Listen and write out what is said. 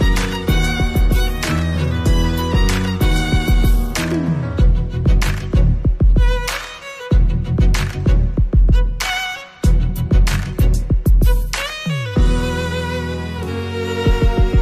(no speech)